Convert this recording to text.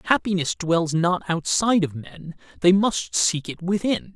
Happiness dwells not outside of men, they must seek it within.